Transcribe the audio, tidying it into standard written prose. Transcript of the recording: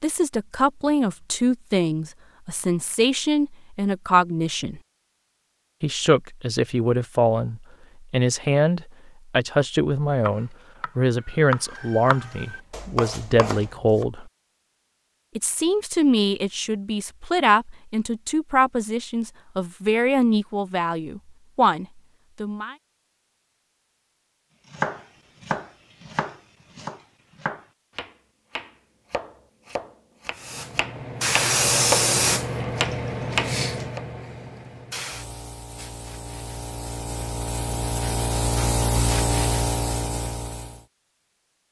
This is the coupling of two things, a sensation and a cognition. He shook as if he would have fallen. In his hand, I touched it with my own, where his appearance alarmed me, was deadly cold. It seems to me it should be split up into two propositions of very unequal value. 1. The mind.